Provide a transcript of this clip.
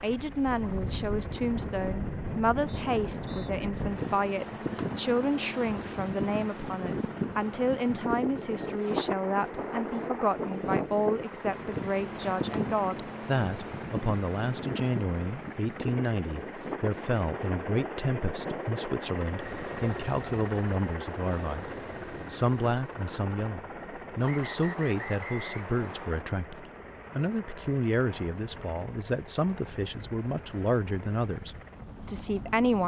Aged man will show his tombstone. Mothers haste with their infants by it. Children shrink from the name upon it, until in time his history shall lapse and be forgotten by all except the great Judge and God. That, upon the last of January, 1890, there fell in a great tempest in Switzerland incalculable numbers of larvae, some black and some yellow, numbers so great that hosts of birds were attracted. Another peculiarity of this fall is that some of the fishes were much larger than others. Deceive anyone